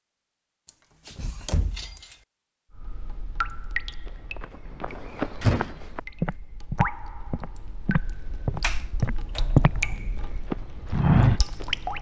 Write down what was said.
(no speech)